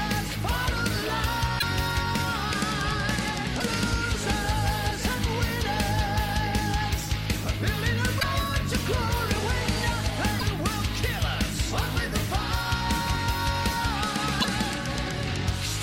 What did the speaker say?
(no speech)